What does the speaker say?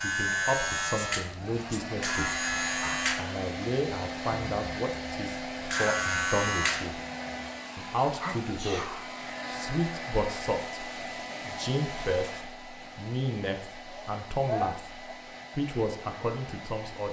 keeping up with something, no business with. And I'll find out what it is so I'm done with you. I'm out through the door. Sweet but soft. Jean first, me next, and Tom last, which was according to Tom's order.